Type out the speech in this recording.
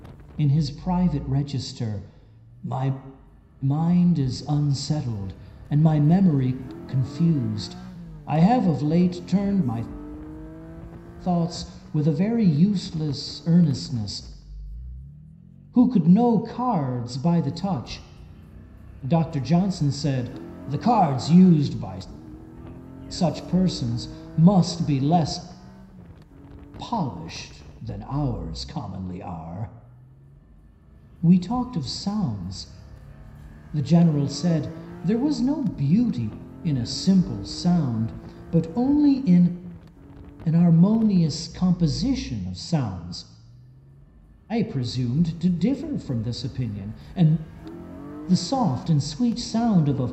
In his private register, my mind is unsettled and my memory confused. I have of late turned my thoughts with a very useless earnestness. Who could know cards by the touch? Dr. Johnson said, the cards used by such persons must be less polished than ours commonly are. We talked of sounds. The general said there was no beauty in a simple sound, but only in an harmonious composition of sounds. I presumed to differ from this opinion, and the soft and sweet sound of a